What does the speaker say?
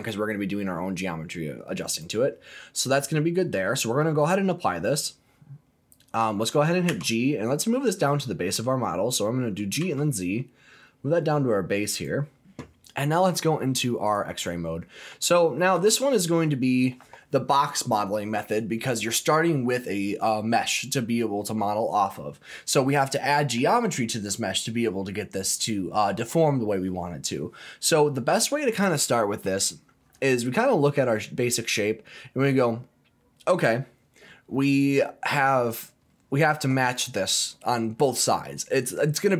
because we're going to be doing our own geometry adjusting to it. So that's going to be good there. So we're going to go ahead and apply this. Let's go ahead and hit G, and let's move this down to the base of our model. So I'm going to do G and then Z, move that down to our base here. And now let's go into our X-ray mode. So now this one is going to be the box modeling method because you're starting with a mesh to be able to model off of. So we have to add geometry to this mesh to be able to get this to deform the way we want it to. So the best way to kind of start with this is we kind of look at our basic shape and we go, okay, we have to match this on both sides. It's going to